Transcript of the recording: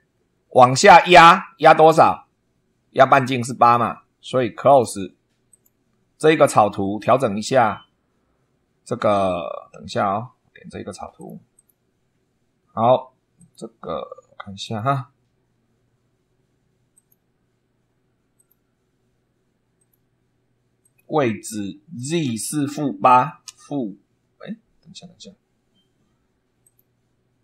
往下压多少？压半径是8嘛，所以 close 这一个草图调整一下，这个等一下哦，点这个草图。好，这个看一下哈。位置 Z 是-8，等一下。